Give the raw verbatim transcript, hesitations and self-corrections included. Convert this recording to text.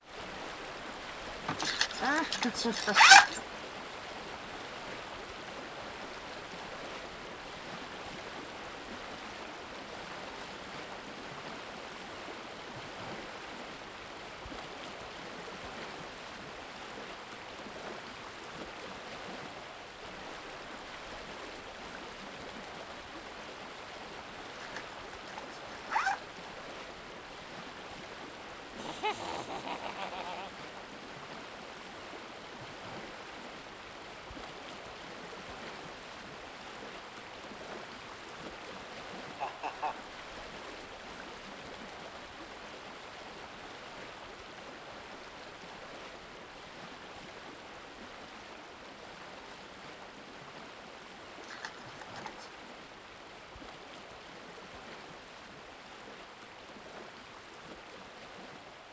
Ah.